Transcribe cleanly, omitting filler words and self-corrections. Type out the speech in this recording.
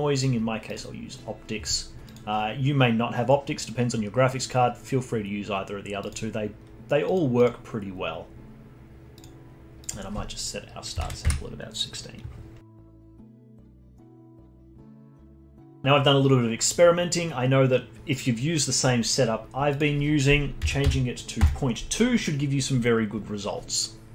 noising. In my case, I'll use optics. You may not have optics, depends on your graphics card. Feel free to use either of the other two. They all work pretty well. And I might just set our start sample at about 16. Now I've done a little bit of experimenting. I know that if you've used the same setup I've been using, changing it to 0.2 should give you some very good results.